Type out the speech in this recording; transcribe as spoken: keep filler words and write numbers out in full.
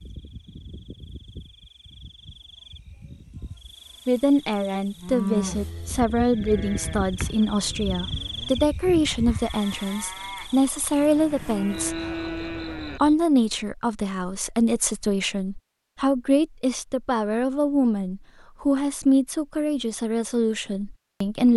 With an errand to visit several breeding studs in Austria, the decoration of the entrance necessarily depends on the nature of the house and its situation. How great is the power of a woman who has made so courageous a resolution and